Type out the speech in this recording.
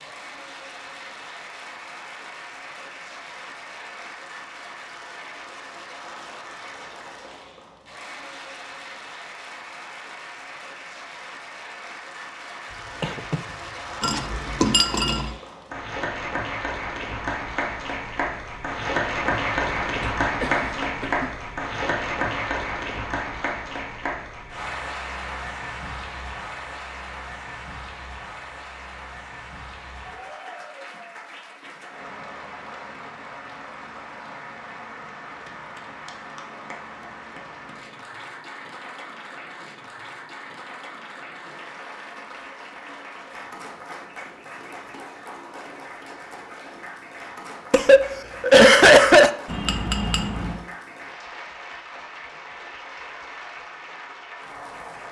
(no speech)